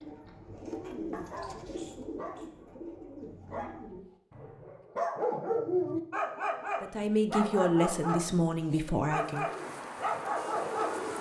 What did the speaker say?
But I may give you a lesson this morning before I go.